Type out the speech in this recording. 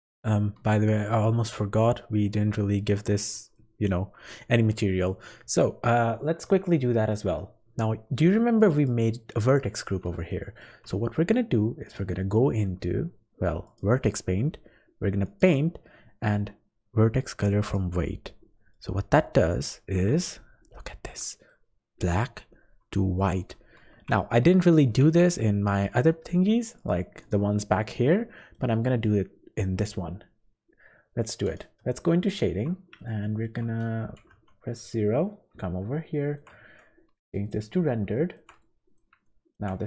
By the way, I almost forgot, we didn't really give this, you know, any material. So let's quickly do that as well. Now, do you remember we made a vertex group over here? So what we're gonna do is we're gonna go into, well, vertex paint. We're gonna paint and vertex color from weight. So what that does is, look at this, black to white. Now, I didn't really do this in my other thingies, like the ones back here, but I'm gonna do it in this one. Let's do it. Let's go into shading and we're gonna press 0, come over here, change this to rendered. Now this